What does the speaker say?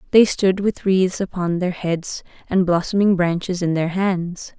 They stood with wreaths upon their heads and blossoming branches in their hands.